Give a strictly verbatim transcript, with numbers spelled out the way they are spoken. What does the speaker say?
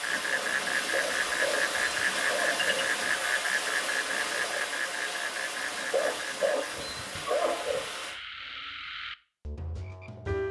(no speech)